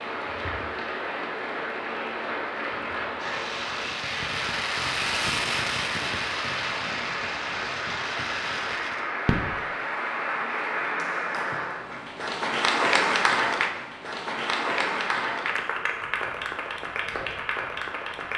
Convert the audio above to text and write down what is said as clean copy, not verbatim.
(no speech)